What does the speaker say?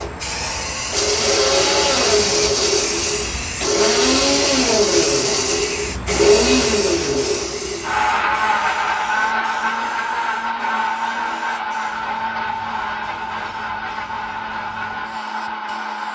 (no speech)